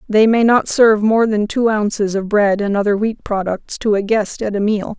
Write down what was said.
They may not serve more than 2 ounces of bread and other wheat products to a guest at a meal.